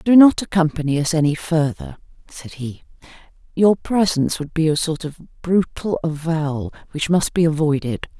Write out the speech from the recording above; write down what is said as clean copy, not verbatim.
"Do not accompany us any further," said he. "Your presence would be a sort of brutal avowal which must be avoided.